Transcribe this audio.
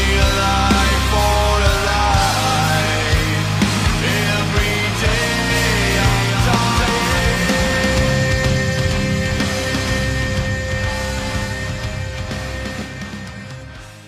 (no speech)